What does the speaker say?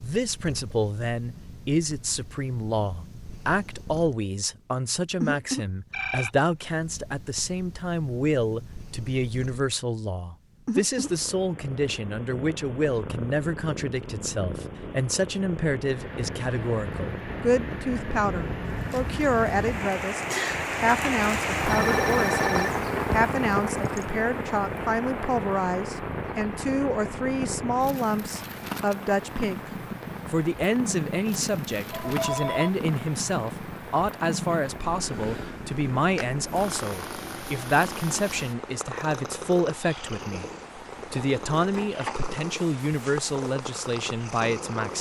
This principle, then, is its supreme law. Act always on such a maxim as thou canst at the same time will to be a universal law. This is the sole condition under which a will can never contradict itself, and such an imperative is categorical. Good tooth powder. Procure at a druggist ½ ounce of powdered orris root, ½ ounce of prepared chalk finely pulverized, and 2 or 3 small lumps of Dutch pink. For the ends of any subject, which is an end in himself, ought as far as possible to be my ends also, if that conception is to have its full effect with me, to the autonomy of potential universal legislation by its maxim.